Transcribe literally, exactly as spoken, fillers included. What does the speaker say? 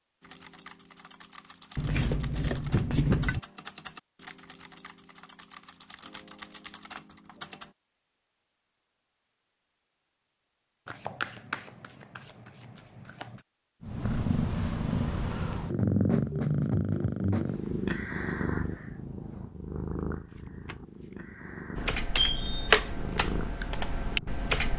(no speech)